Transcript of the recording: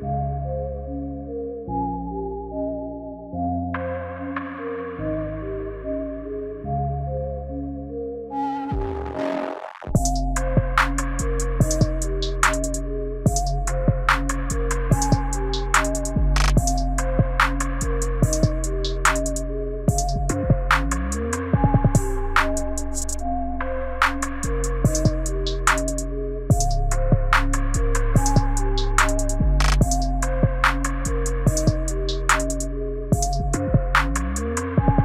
(no speech)